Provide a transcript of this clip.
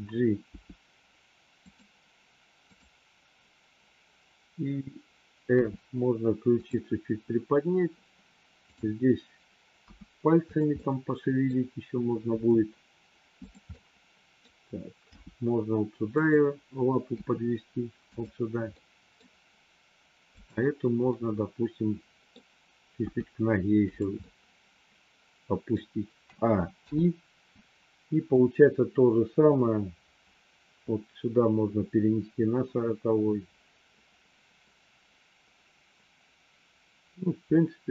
G и F. Можно ключицу чуть приподнять. Здесь пальцами там пошевелить еще можно будет. Так. Можно вот сюда ее лапу подвести, вот сюда. А эту можно, допустим, чуть-чуть к ноге еще опустить. И получается то же самое. Вот сюда можно перенести на 40-й. Ну, в принципе,